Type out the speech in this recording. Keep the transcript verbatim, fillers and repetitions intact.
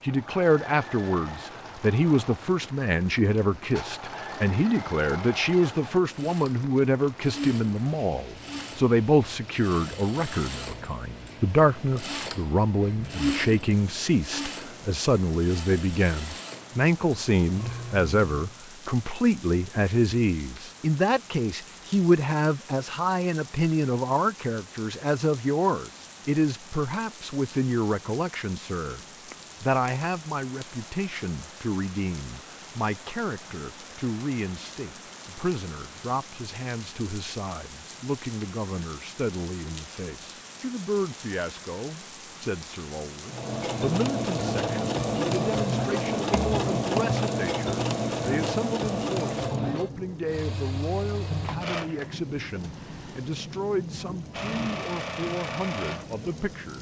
He declared afterwards that he was the first man she had ever kissed, and he declared that she was the first woman who had ever kissed him in the mall. So they both secured a record of a kind. The darkness, the rumbling, and the shaking ceased as suddenly as they began. Mankell seemed, as ever, completely at his ease. In that case, he would have as high an opinion of our characters as of yours. It is perhaps within your recollection, sir, that I have my reputation to redeem, my character to reinstate. The prisoner dropped his hands to his sides, looking the governor steadily in the face. To the bird fiasco, said Sir Lulworth, the militant section made a demonstration of a more aggressive nature. They assembled in force on the opening day of the Royal Academy exhibition and destroyed some three or four hundred of the pictures.